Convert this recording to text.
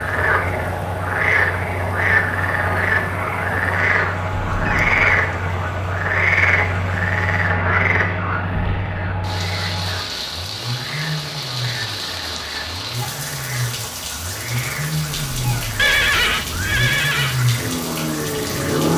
(no speech)